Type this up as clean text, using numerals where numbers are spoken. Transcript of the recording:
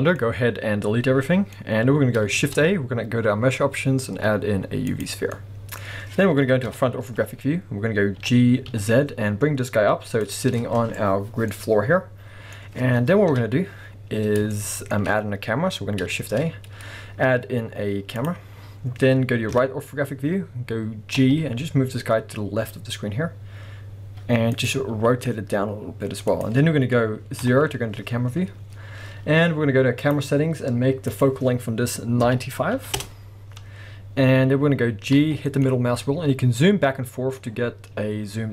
Go ahead and delete everything, and we're going to go Shift A, we're going to go to our mesh options and add in a UV sphere. Then we're going to go into our front orthographic view, and we're going to go GZ and bring this guy up so it's sitting on our grid floor here. And then what we're going to do is add in a camera, so we're going to go Shift A, add in a camera, then go to your right orthographic view, go G and just move this guy to the left of the screen here. And just rotate it down a little bit as well. And then we're going to go 0 to go into the camera view. And we're going to go to camera settings and make the focal length from this 95. And then we're going to go G, hit the middle mouse wheel, and you can zoom back and forth to get a zoom